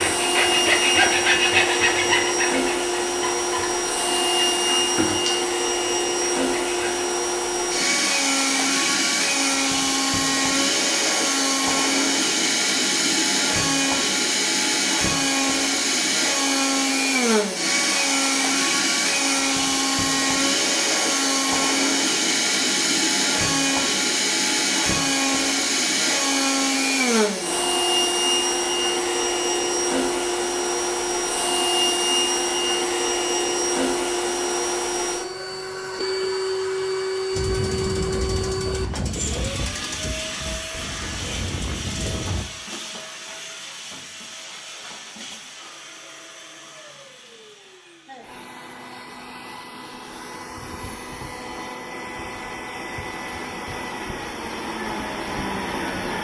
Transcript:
(no speech)